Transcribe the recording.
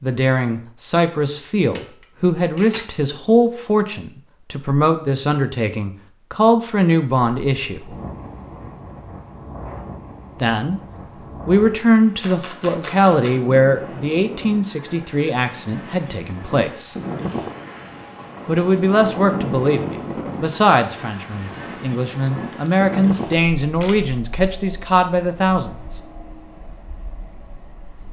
the daring Cypress Field, who had risked his whole fortune to promote this undertaking, called for a new bond issue. Then, we return to the locality where the 1863 accident had taken place. But it would be less work to believe me. Besides, Frenchmen, Englishmen, Americans, Danes, and Norwegians catch these cod by the thousands.